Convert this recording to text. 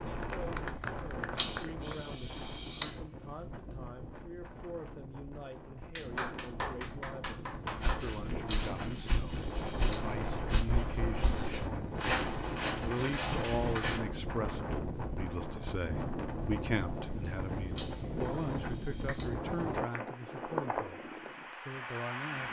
Shadows skittering around the town, and from time to time 3 or 4 of them unite and harry over their great rivals. After lunch we got in the snow. It was nice only occasionally showing warmth. The relief to all is inexpressible, needless to say. We camped and had a meal. Before lunch we picked up the return track of the supporting part, so that though I now have